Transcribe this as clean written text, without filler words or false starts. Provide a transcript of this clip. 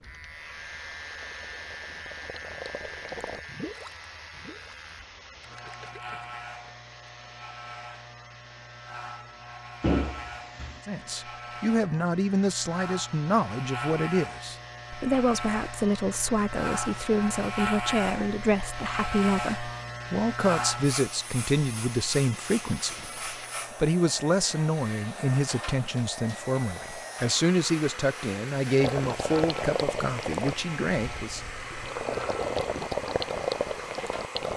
Fence. You have not even the slightest knowledge of what it is. There was perhaps a little swagger as he threw himself into a chair and addressed the happy lover. Walcott's visits continued with the same frequency, but he was less annoying in his attentions than formerly. As soon as he was tucked in, I gave him a full cup of coffee, which he drank with